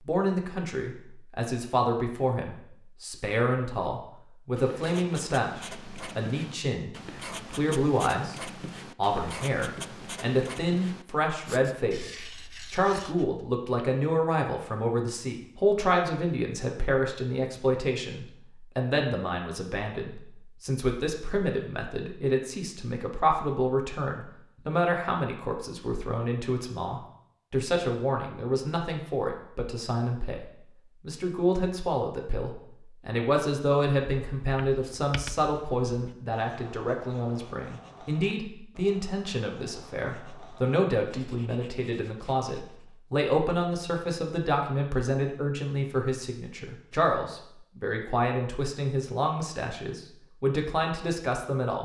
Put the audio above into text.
born in the country as his father before him, spare and tall, with a flaming mustache, a neat chin, clear blue eyes, auburn hair, and a thin, fresh red face. Charles Gould looked like a new arrival from over the sea. Whole tribes of Indians had perished in the exploitation, and then the mine was abandoned, since with this primitive method it had ceased to make a profitable return, no matter how many corpses were thrown into its maw. After such a warning, there was nothing for it but to sign and pay. Mr. Gould had swallowed the pill, and it was as though it had been compounded of some subtle poison that acted directly on his brain. Indeed, the intention of this affair, though no doubt deeply meditated in the closet, lay open on the surface of the document presented urgently for his signature. Charles, very quiet and twisting his long mustaches, would decline to discuss them at all.